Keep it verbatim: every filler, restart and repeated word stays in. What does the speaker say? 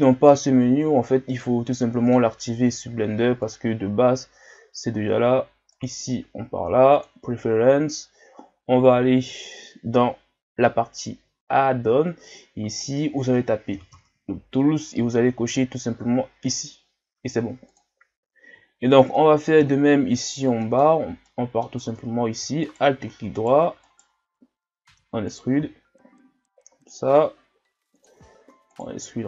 n'ont pas ce menu, en fait, il faut tout simplement l'activer sur Blender parce que de base, c'est déjà là. Ici, on part là, Preference, on va aller dans la partie Add-on. Ici, vous allez taper Tools et vous allez cocher tout simplement ici. Et c'est bon. Et donc, on va faire de même ici en bas. On, on part tout simplement ici, Alt et clic droit, on extrude, ça, on extrude